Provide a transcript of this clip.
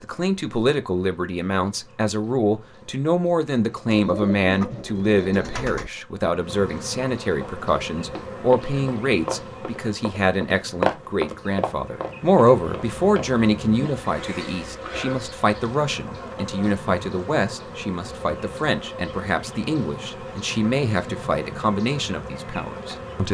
The claim to political liberty amounts, as a rule, to no more than the claim of a man to live in a parish without observing sanitary precautions or paying rates because he had an excellent great-grandfather. Moreover, before Germany can unify to the east, she must fight the Russian, and to unify to the west, she must fight the French, and perhaps the English, and she may have to fight a combination of these powers.